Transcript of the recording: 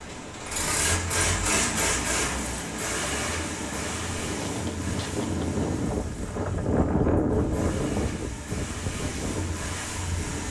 (no speech)